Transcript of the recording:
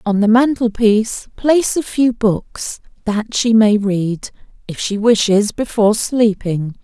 On the mantelpiece, place a few books that she may read, if she wishes, before sleeping.